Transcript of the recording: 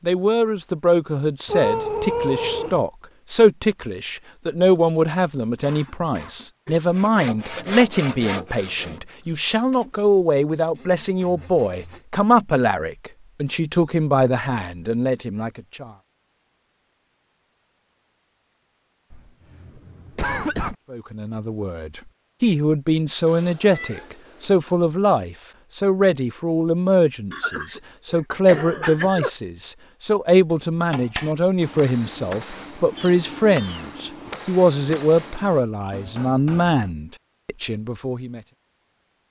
They were, as the broker had said, ticklish stock, so ticklish that no one would have them at any price. "Never mind, let him be impatient. You shall not go away without blessing your boy. Come up, Alaric." And she took him by the hand and led him like a child. Spoken another word. He who had been so energetic, so full of life, so ready for all emergencies, so clever at devices, so able to manage not only for himself, but for his friends. He was, as it were, paralysed and unmanned. Before he met him.